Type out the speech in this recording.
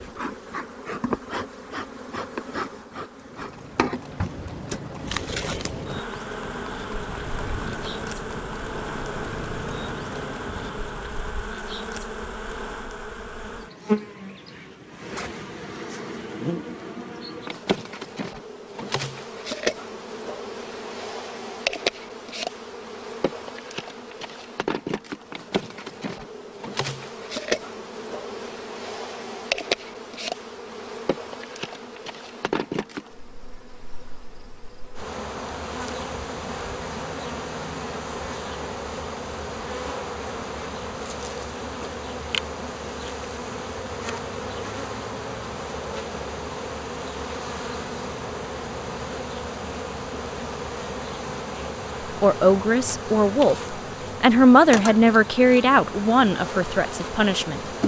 or ogress or wolf, and her mother had never carried out one of her threats of punishment.